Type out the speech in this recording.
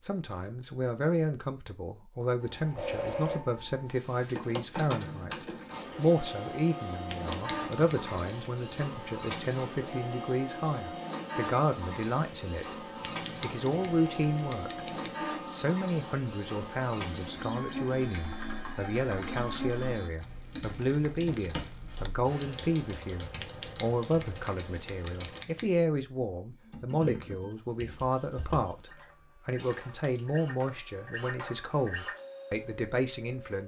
Sometimes we are very uncomfortable although the temperature is not above 75 degrees Fahrenheit, more so even than we are at other times when the temperature is 10 or 15 degrees higher. The gardener delights in it. It is all routine work. So many hundreds or thousands of scarlet geranium, of yellow calceolaria, of blue lobelia, of golden feverfew, or of other coloured material. If the air is warm, the molecules will be farther apart, and it will contain more moisture than when it is cold. The debasing influence